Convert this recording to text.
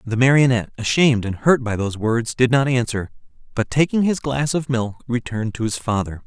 The marionette, ashamed and hurt by those words, did not answer, but taking his glass of milk, returned to his father.